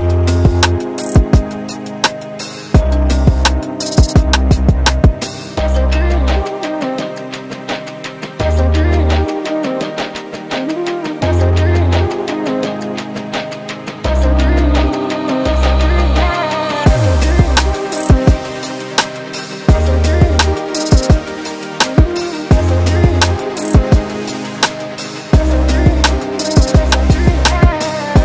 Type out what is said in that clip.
(no speech)